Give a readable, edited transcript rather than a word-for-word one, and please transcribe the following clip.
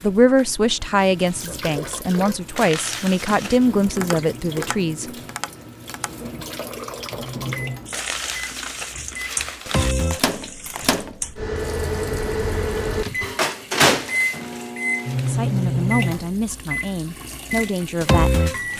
The river swished high against its banks, and once or twice, when he caught dim glimpses of it through the trees, excitement of the moment, I missed my aim. No danger of that.